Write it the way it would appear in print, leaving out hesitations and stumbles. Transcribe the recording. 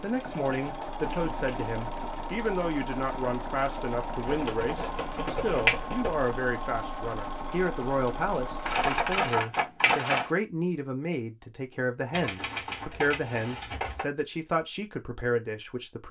The next morning, the toad said to him, "Even though you did not run fast enough to win the race, still you are a very fast runner." Here at the royal palace, they told her that they had great need of a maid to take care of the hens. She took care of the hens, said that she thought she could prepare a dish which the